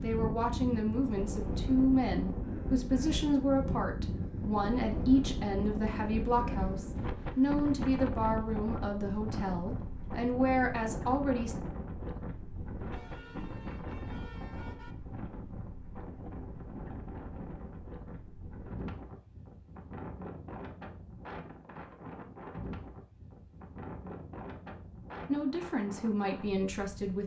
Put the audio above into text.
They were watching the movements of two men, whose positions were apart, one at each end of the heavy blockhouse, known to be the bar-room of the hotel, and where, as already no difference who might be entrusted with